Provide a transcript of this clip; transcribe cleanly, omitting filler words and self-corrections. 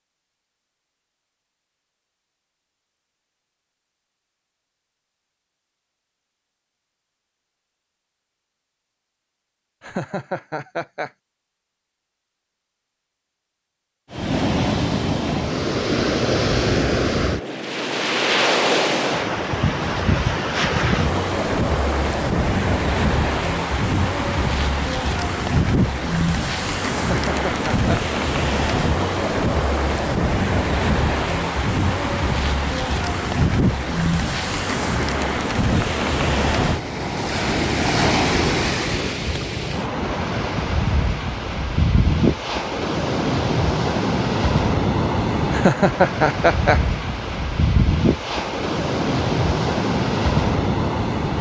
(no speech)